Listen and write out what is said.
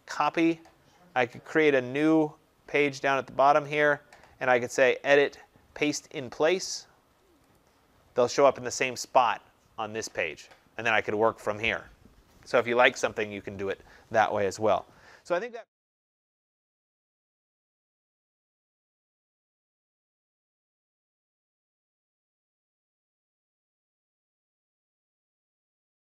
copy. I could create a new page down at the bottom here, and I could say edit, paste in place. They'll show up in the same spot on this page, and then I could work from here. So if you like something, you can do it that way as well. So I think that